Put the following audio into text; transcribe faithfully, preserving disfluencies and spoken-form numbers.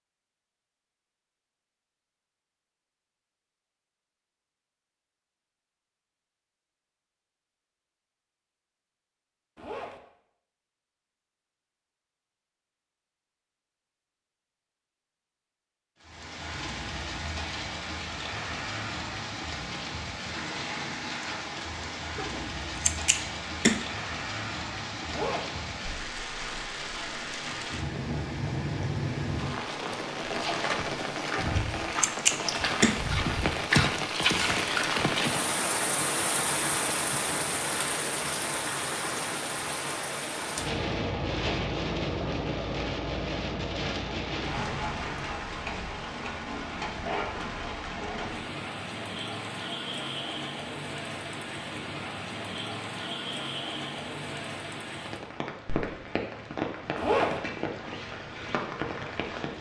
(no speech)